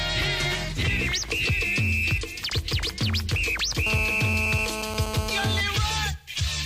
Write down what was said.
(no speech)